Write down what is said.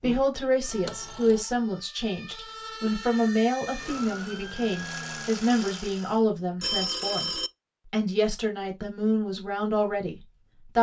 Behold Tiresias, who his semblance changed, when from a male a female he became, his members being all of them transformed. And yesternight the moon was round already.